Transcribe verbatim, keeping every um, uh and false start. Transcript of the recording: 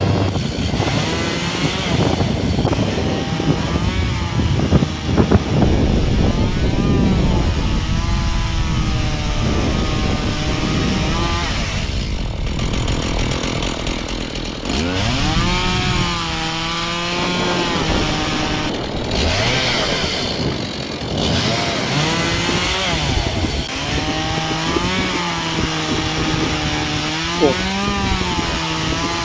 Of.